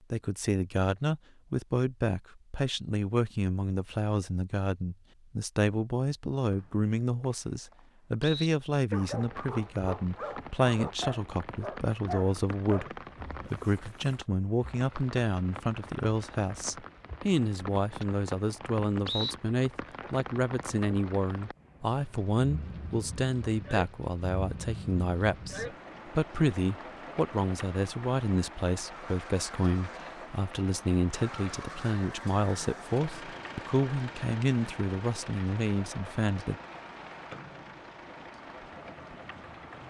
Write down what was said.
They could see the gardener, with bowed back, patiently working among the flowers in the garden, the stable boys below grooming the horses, a bevy of lavies in the privy garden playing at shuttlecock with battledores of wood, a group of gentlemen walking up and down in front of the Earl's house. He and his wife and those others dwell in the vaults beneath, like rabbits in any warren. I, for one, will stand thee back while thou art taking thy wraps. But prithee, what wrongs are there to right in this place? Quoth Gascoigne, after listening intently to the plan which Myles set forth. The cool wind came in through the rustling leaves and fanned the